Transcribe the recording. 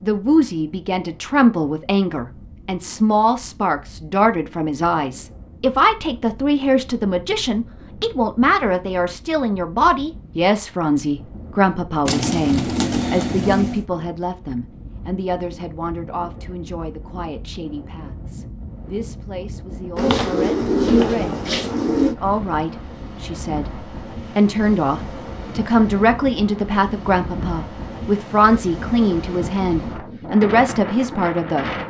The Woozy began to tremble with anger, and small sparks darted from his eyes. "If I take the 3 hairs to the magician, it won't matter if they are still in your body." "Yes, Phronsie," Grandpapa was saying, as the young people had left them, and the others had wandered off to enjoy the quiet, shady paths. This place was the old Charette. "All right," she said, and turned off, to come directly into the path of Grandpapa, with Phronsie clinging to his hand, and the rest of his part of the